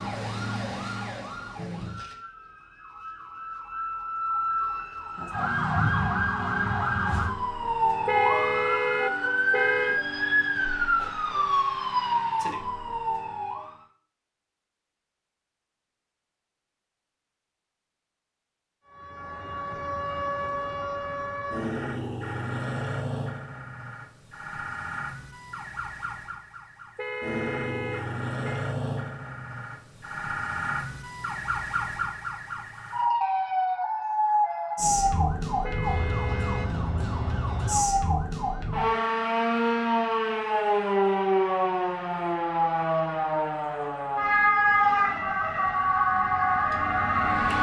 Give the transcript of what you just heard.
(no speech)